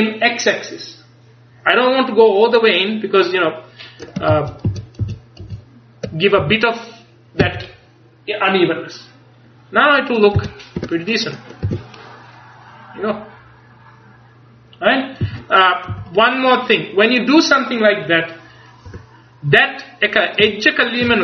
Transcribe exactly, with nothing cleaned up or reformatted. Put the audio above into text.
in x-axis. I don't want to go all the way in because, you know, uh, give a bit of that unevenness. Now it will look pretty decent. You know. Right? Uh, one more thing. When you do something like that, that edge